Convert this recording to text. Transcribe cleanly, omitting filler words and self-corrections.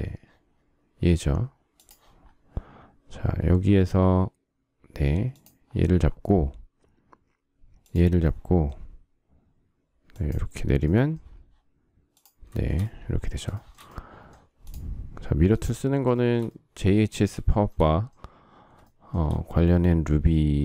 얘죠. 자, 여기에서 네, 얘를 잡고 네, 이렇게 내리면 네, 이렇게 되죠. 자, 미러툴 쓰는 거는 JHS 파워바 관련된 루비